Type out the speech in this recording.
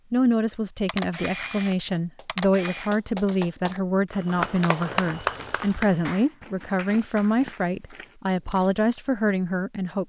No notice was taken of the exclamation, though it was hard to believe that her words had not been overheard, and presently, recovering from my fright, I apologized for hurting her and hoped